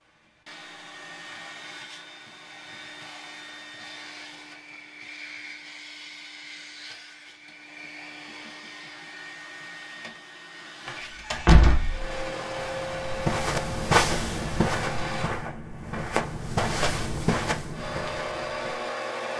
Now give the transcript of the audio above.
(no speech)